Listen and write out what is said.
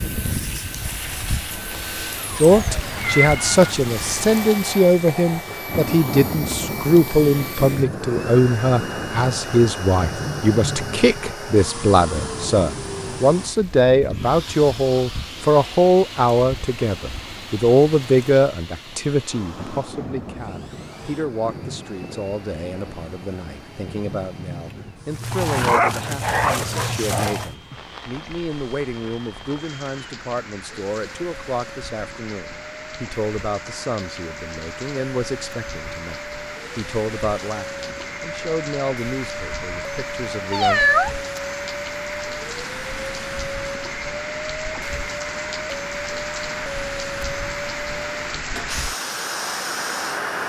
Short, she had such an ascendancy over him that he didn't scruple in public to own her as his wife. You must kick this bladder, sir, once a day about your hall for a whole hour together, with all the vigour and activity you possibly can. Peter walked the streets all day and a part of the night, thinking about Nell and thrilling over the half-promises she had made him. Meet me in the waiting room of Guggenheim's department store at 2 o'clock this afternoon. He told about the sums he had been making and was expecting to make. He told about laughter and showed Nell the newspaper with pictures of the young...